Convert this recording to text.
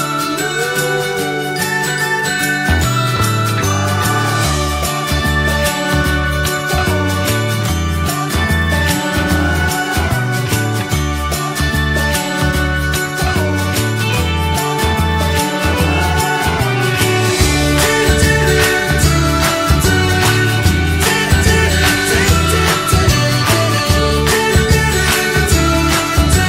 (no speech)